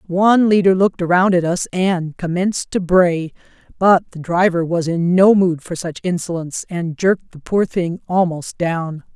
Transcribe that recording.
One leader looked around at us and commenced to bray, but the driver was in no mood for such insolence and jerked the poor thing almost down.